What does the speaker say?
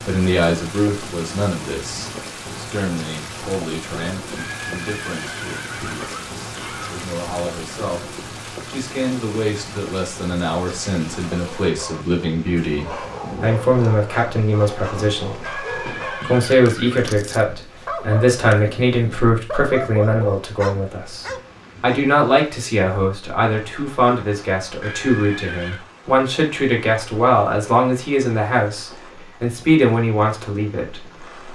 But in the eyes of Ruth was none of this. Sternly, coldly triumphant, indifferent to Norhala herself, she scanned the waste that less than an hour since had been a place of living beauty. I informed them of Captain Nemo's proposition. Conseil was eager to accept, and this time the Canadian proved perfectly amenable to going with us. I do not like to see a host either too fond of his guest or too rude to him. One should treat a guest well as long as he is in the house, and speed him when he wants to leave it.